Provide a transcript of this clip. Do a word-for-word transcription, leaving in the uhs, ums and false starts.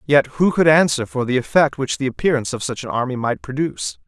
Yet who could answer for the effect which the appearance of such an army might produce?